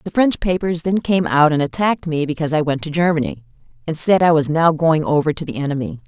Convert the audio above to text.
The French papers then came out and attacked me because I went to Germany and said I was now going over to the enemy.